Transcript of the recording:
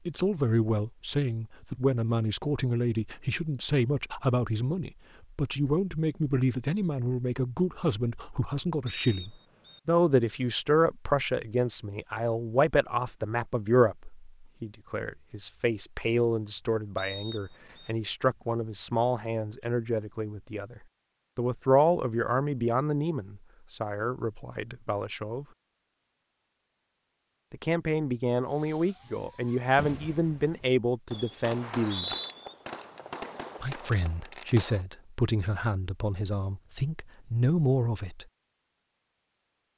It's all very well saying that when a man is courting a lady, he shouldn't say much about his money, but you won't make me believe that any man will make a good husband who hasn't got a shilling. Know that if you stir up Prussia against me, I'll wipe it off the map of Europe, he declared, his face pale and distorted by anger, and he struck one of his small hands energetically with the other. "The withdrawal of your army beyond the Niemen, sire," replied Balashëv. "The campaign began only a week ago, and you haven't even been able to defend Builne." "My friend," she said, putting her hand upon his arm, "think no more of it.